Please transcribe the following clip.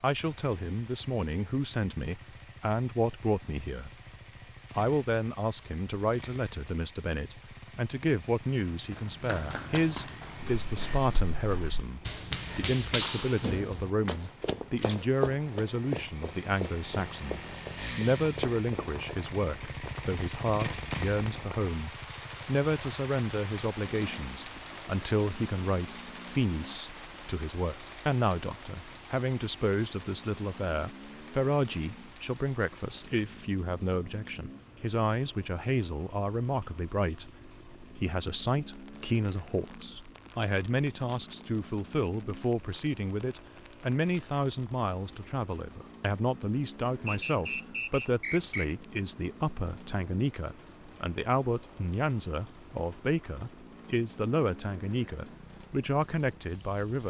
I shall tell him this morning who sent me, and what brought me here. I will then ask him to write a letter to Mr. Bennet, and to give what news he can spare. His is the Spartan heroism, the inflexibility of the Roman, the enduring resolution of the Anglo-Saxon, never to relinquish his work, though his heart yearns for home, never to surrender his obligations until he can write finis to his work. And now, Doctor, having disposed of this little affair, Ferragi shall bring breakfast, if you have no objection. His eyes, which are hazel, are remarkably bright. He has a sight keen as a hawk's. I had many tasks to fulfill before proceeding with it, and many thousand miles to travel over. I have not the least doubt myself but that this lake is the upper Tanganyika, and the Albert Nyanza of Baker is the lower Tanganyika, which are connected by a river.